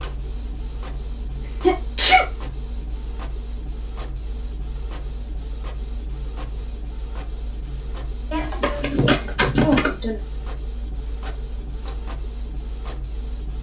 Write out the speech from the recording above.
Ja.